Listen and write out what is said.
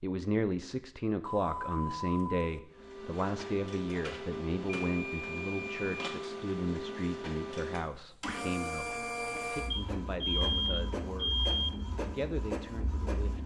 It was nearly 16 o'clock on the same day, the last day of the year, that Mabel went into the little church that stood in the street beneath their house. Came out, taking him by the arm without a word. Together they turned to the lift.